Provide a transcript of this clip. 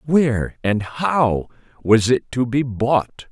Where and how was it to be bought?